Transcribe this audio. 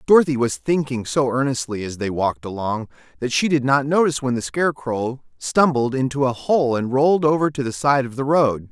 Dorothy was thinking so earnestly as they walked along that she did not notice when the Scarecrow stumbled into a hole and rolled over to the side of the road.